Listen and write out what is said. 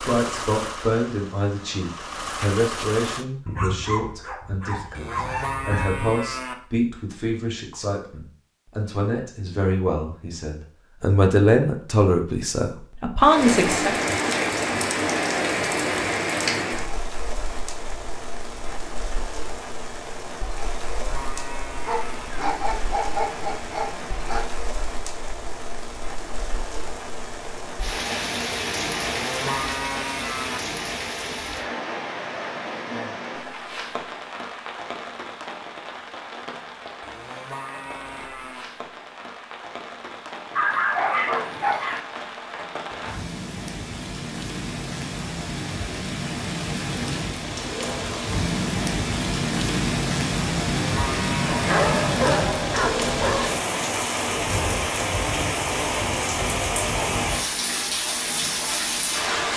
Flight got burned in either cheek. Her respiration was short and difficult, and her pulse beat with feverish excitement. Antoinette is very well, he said, and Madeleine tolerably so. Upon this acceptance,